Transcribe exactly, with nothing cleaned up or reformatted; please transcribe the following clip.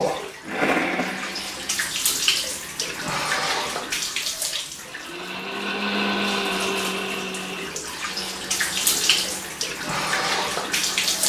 (no speech)